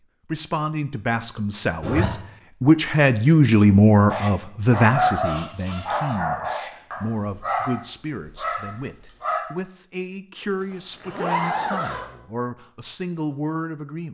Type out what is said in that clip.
responding to Bascom's sallies, which had usually more of vivacity than keenness, more of good spirits than wit, with a curious flickering smile or a single word of agreement.